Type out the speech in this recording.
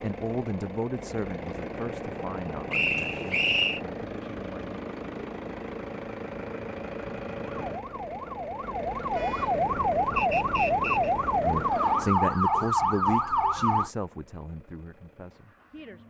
An old and devoted servant was the first to find Nahor connection and provision of life. Saying that in the course of the week, she herself would tell him through her confessor. Peter's